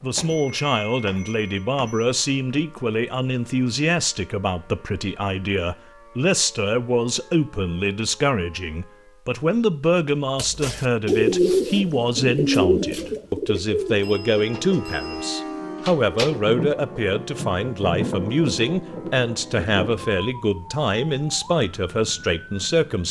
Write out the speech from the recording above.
The small child and Lady Barbara seemed equally unenthusiastic about the pretty idea. Lester was openly discouraging, but when the burgomaster heard of it, he was enchanted. Looked as if they were going to Paris. However, Rhoda appeared to find life amusing and to have a fairly good time in spite of her straitened circumstances.